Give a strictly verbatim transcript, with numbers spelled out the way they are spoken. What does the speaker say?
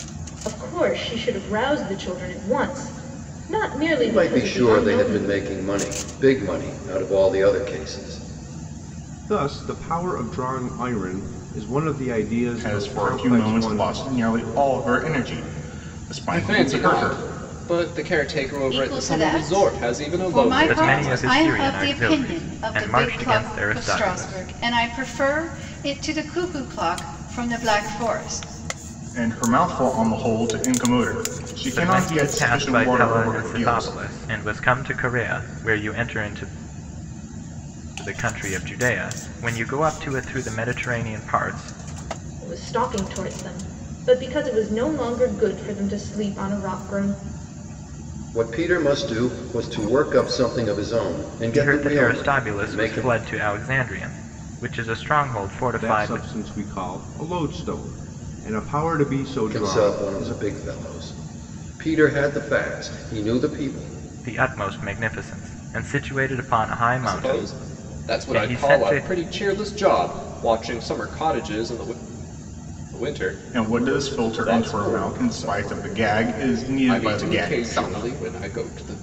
Of course, she should have roused the children at once. Not merely you might be sure they had been making money, big money, out of all the other cases. Thus, the power of drawing iron is one of the ideas has for a few moments lost nearly all of her energy. I fancy her. But the caretaker over at the summer resort has even a low. For my part, I have the opinion of the big clock of Strasbourg, and I prefer it to the cuckoo clock from the Black Forest. And her mouthful on the whole to Incommodore. She cannot get sufficient water over her fields. And was come to Korea, where you enter into the country of Judea. When you go up to it through the Mediterranean parts, it was stalking towards them, but because it was no longer good for them to sleep on a rock room. What Peter must do was to work up something of his own and get the Aristobulus was fled to Alexandria, which is a stronghold fortified that substance we call a lodestone, and a power to be so drawn. Himself one of the big fellows. Peter had the facts. He knew the people. The utmost magnificence, and situated upon a high mountain. I suppose that's what I'd call a pretty cheerless job, watching summer cottages in the winter. Winter. And what does filter into her mouth in spite of the gag is needed I mean, by the gag. Occasionally, when I go to the